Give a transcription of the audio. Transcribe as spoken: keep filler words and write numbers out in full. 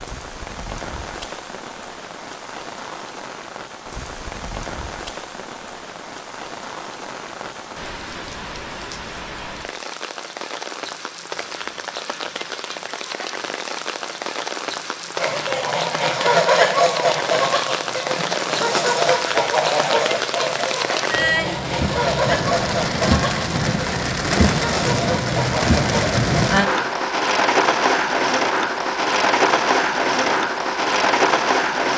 (no speech)